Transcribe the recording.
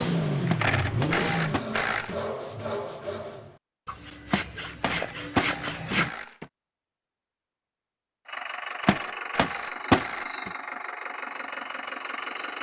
(no speech)